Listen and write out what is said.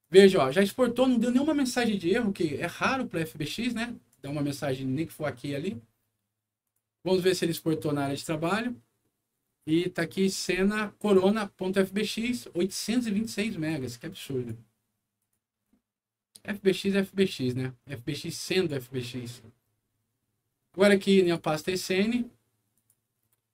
Veja, ó, já exportou, não deu nenhuma mensagem de erro, que é raro para FBX, né? Dá uma mensagem, nem que for aqui e ali. Vamos ver se ele exportou na área de trabalho. E tá aqui cena corona.fbx, 826 megas, que absurdo. FBX é FBX, né? FBX sendo FBX. Agora aqui na pasta ECN,